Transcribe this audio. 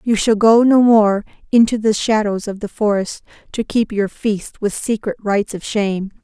You shall go no more into the shadows of the forest to keep your feast with secret rites of shame.